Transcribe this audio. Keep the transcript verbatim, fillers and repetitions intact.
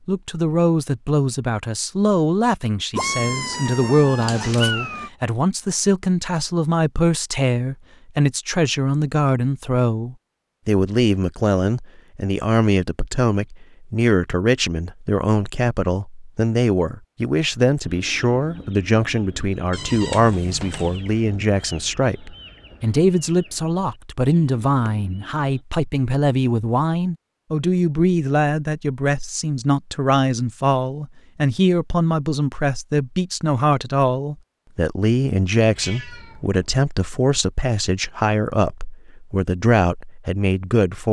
Look to the rose that blows about her, slow, laughing, she says, into the world I blow. At once the silken tassel of my purse tear, and its treasure on the garden throw. They would leave McClellan and the Army of the Potomac nearer to Richmond, their own capital, than they were. You wish then to be sure of the junction between our two armies before Lee and Jackson strike. And David's lips are locked, but in divine, high-piping Pelevi with wine. Oh, do you breathe, lad, that your breath seems not to rise and fall, and here upon my bosom pressed there beats no heart at all? That Lee and Jackson would attempt to force a passage higher up, where the drought had made good for